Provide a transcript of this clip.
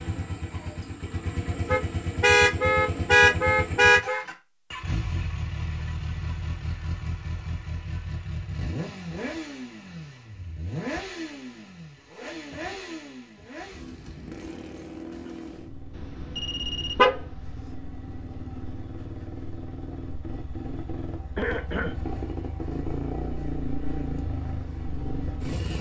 (no speech)